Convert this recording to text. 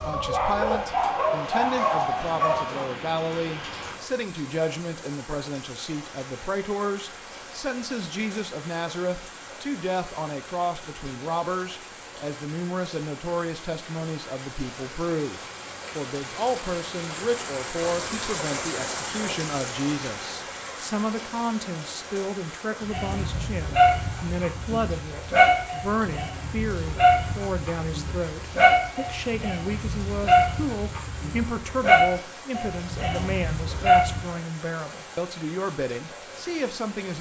Pontius Pilate, intendant of the province of Lower Galilee, sitting to judgment in the presidential seat of the praetors, sentences Jesus of Nazareth to death on a cross between robbers, as the numerous and notorious testimonies of the people prove. Forbids all persons, rich or poor, to prevent the execution of Jesus. Some of the contents spilled and trickled upon his chin, and then a flood of it, burning, fiery, poured down his throat. Quick shaken and weak as he was, the cool, imperturbable impudence of the man was fast growing unbearable. To do your bidding, see if something is